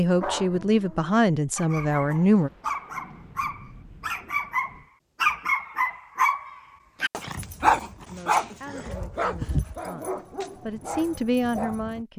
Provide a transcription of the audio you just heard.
I hoped she would leave it behind in some of our numerous... But it seemed to be on her mind